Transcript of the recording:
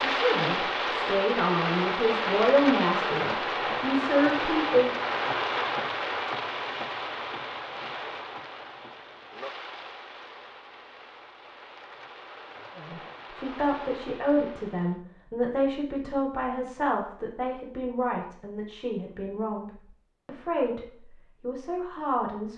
King stayed on with his royal master and served people. She felt that she owed it to them, and that they should be told by herself that they had been right and that she had been wrong. Afraid, you are so hard and